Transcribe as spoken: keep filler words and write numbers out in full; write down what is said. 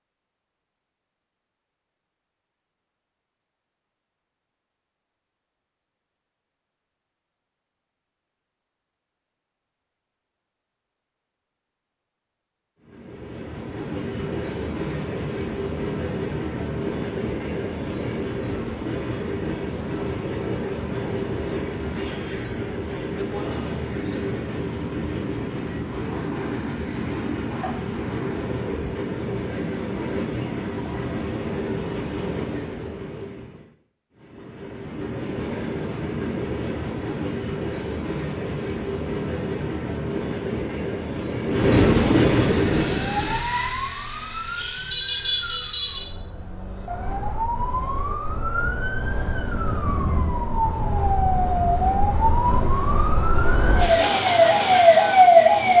(no speech)